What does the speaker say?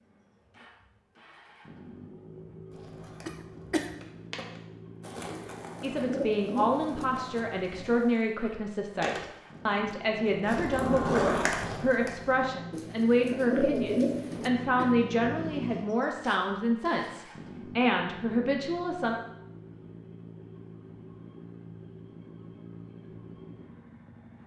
Of its being all in posture and extraordinary quickness of sight, as he had never done before, her expressions and weighed her opinions, and found they generally had more sound than sense, and her habitual assumption.